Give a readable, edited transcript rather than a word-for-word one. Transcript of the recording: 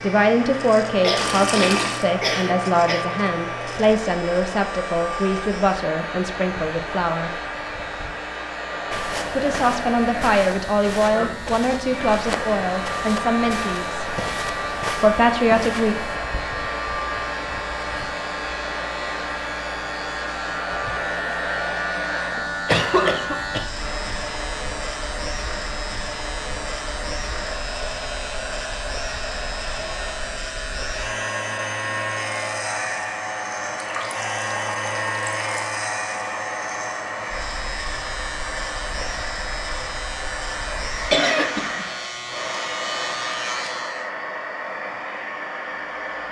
Divide into 4 cakes half an inch thick and as large as a hand. Place them in a receptacle greased with butter and sprinkled with flour. Put a saucepan on the fire with olive oil, 1 or 2 cloves of oil, and some mint leaves. For patriotic reasons.